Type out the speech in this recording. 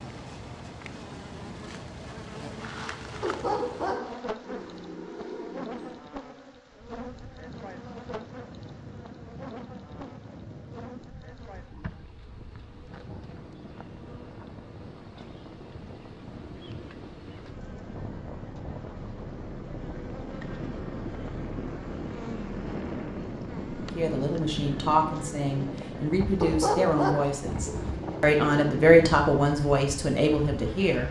Hear the little machine talk and sing and reproduce their own voices. Right on at the very top of one's voice to enable him to hear